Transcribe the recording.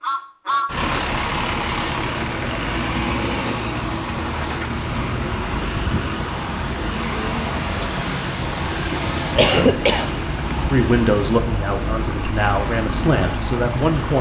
Three windows looking out onto the canal ran aslant, so that one corner